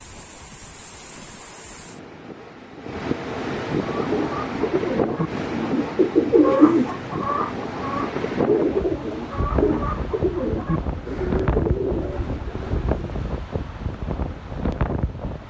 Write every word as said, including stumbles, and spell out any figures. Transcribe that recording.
(no speech)